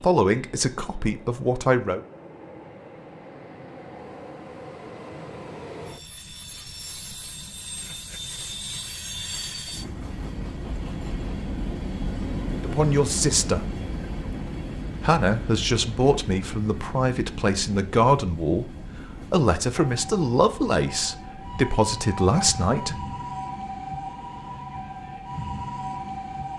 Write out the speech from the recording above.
Following is a copy of what I wrote. Upon your sister. Hannah has just brought me from the private place in the garden wall a letter from Mr. Lovelace, deposited last night.